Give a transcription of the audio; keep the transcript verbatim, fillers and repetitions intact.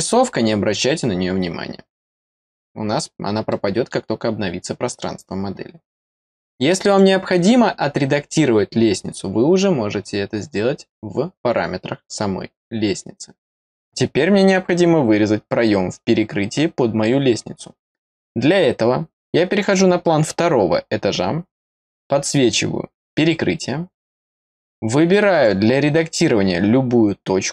Рисовка, не обращайте на нее внимания. У нас она пропадет, как только обновится пространство модели. Если вам необходимо отредактировать лестницу, вы уже можете это сделать в параметрах самой лестницы. Теперь мне необходимо вырезать проем в перекрытии под мою лестницу. Для этого я перехожу на план второго этажа, подсвечиваю перекрытие, выбираю для редактирования любую точку